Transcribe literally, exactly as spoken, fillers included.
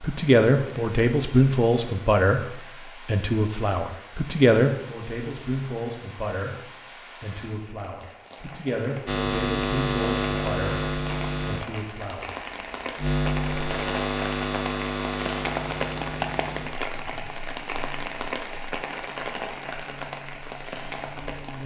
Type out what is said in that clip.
Cook together four tablespoonfuls of butter and two of flour. Cook together four tablespoonfuls of butter and two of flour. Cook together four tablespoonfuls of butter and two of flour.